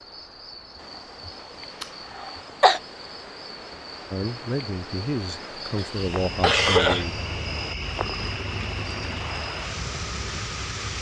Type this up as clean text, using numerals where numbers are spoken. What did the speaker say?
And maybe it is comfortable house.